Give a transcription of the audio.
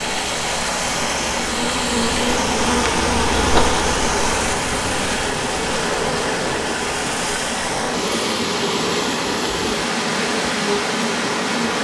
(no speech)